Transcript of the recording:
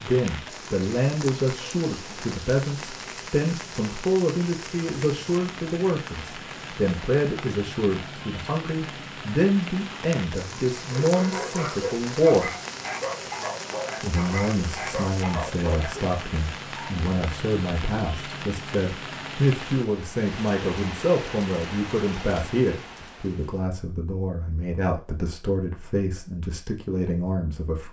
Then the land is assured to the peasants, then some flow of industry is assured to the workers, then bread is assured to the hungry, then the end of this nonsensical war. The enormous smiling sailor stopped me, and when I showed my pass, just said, "If you were St. Michael himself, comrade, you couldn't pass here." Through the glass of the door I made out the distorted face and gesticulating arms of a